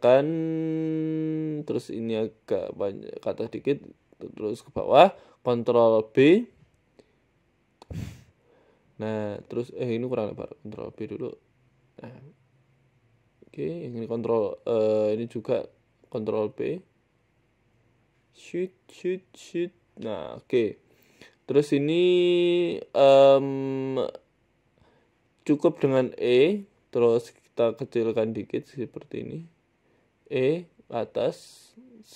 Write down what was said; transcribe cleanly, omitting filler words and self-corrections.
tekan, terus ini agak banyak ke atas dikit, terus ke bawah, Ctrl B. Nah, terus ini kurang lebar, Ctrl B dulu. Nah, oke, ini ini juga Ctrl B. Shoot. Nah, oke. Terus ini cukup dengan E, terus kita kecilkan dikit seperti ini. E atas